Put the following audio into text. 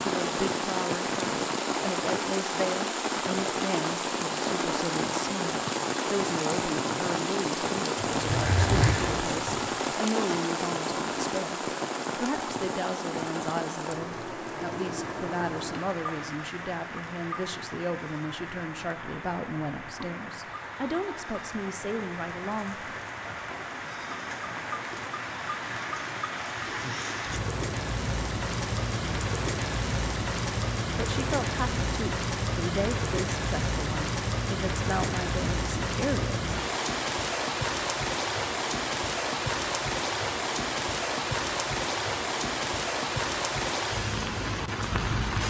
to the big flower shop, and the white lace veil, and his hands with a supercilious smile. There was no opening for her and Louise' finger tips about his sweet pretty face, and Miriam was almost in despair. Perhaps they dazzled Anne's eyes a little. At least, for that or some other reason, she dabbed her hand viciously over them as she turned sharply about and went upstairs. I don't expect smooth sailing right along. But she felt happy, too, for the day had been a successful one. It had smelt like going to see chariots.